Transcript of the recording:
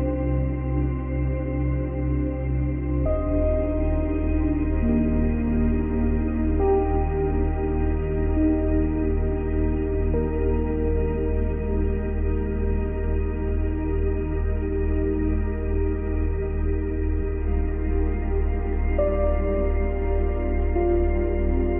(no speech)